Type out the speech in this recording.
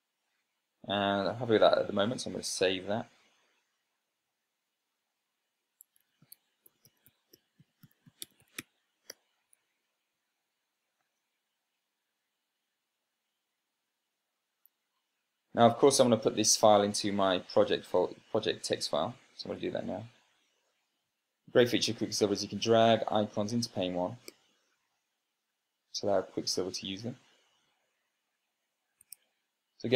And I'm happy with that at the moment, so I'm going to save that. Now, of course, I'm going to put this file into my project text file, so I'm going to do that now. Great feature of Quicksilver is you can drag icons into pane 1 to allow Quicksilver to use them.